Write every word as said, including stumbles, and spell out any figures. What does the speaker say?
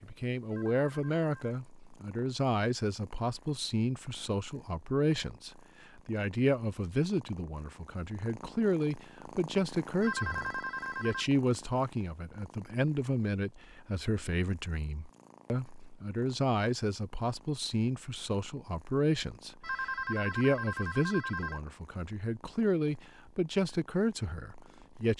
He became aware of America under his eyes as a possible scene for social operations. The idea of a visit to the wonderful country had clearly but just occurred to her, yet she was talking of it at the end of a minute as her favorite dream. Under his eyes as a possible scene for social operations. The idea of a visit to the wonderful country had clearly but just occurred to her, yet